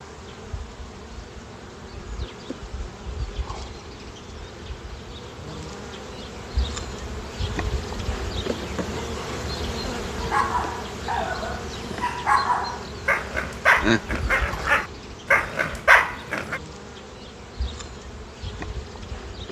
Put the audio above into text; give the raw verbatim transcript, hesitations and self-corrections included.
(no speech)